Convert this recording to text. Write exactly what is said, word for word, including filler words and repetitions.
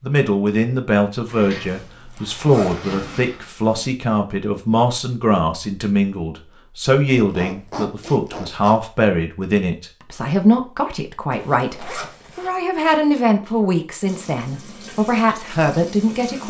The middle, within the belt of verdure, was floored with a thick flossy carpet of moss and grass intermingled, so yielding that the foot was half buried within it. I have not got it quite right, for I have had an eventful week since then. Or perhaps Herbert didn't get it